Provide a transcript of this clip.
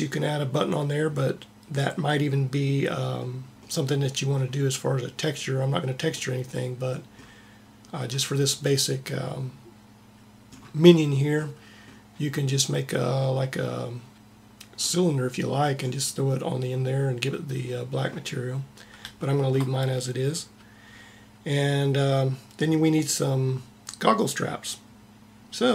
You can add a button on there, but that might even be something that you want to do as far as a texture. I'm not going to texture anything, but just for this basic minion here, you can just make like a cylinder if you like and just throw it on the end there and give it the black material. But I'm going to leave mine as it is. And then we need some goggle straps.